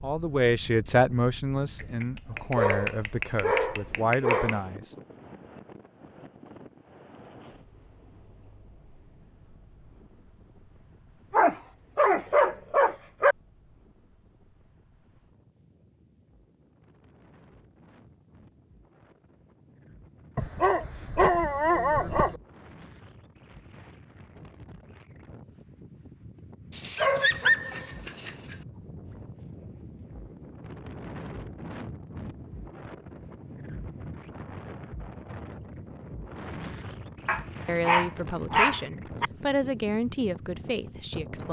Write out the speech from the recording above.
All the way she had sat motionless in a corner of the coach with wide open eyes. For publication, but as a guarantee of good faith, she explained.